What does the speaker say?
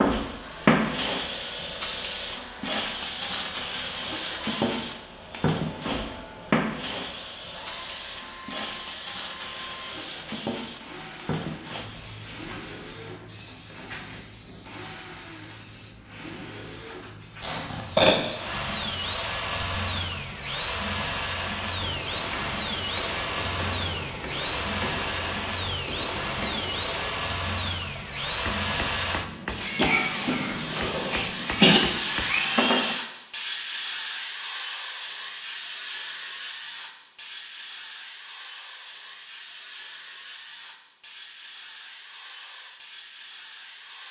(no speech)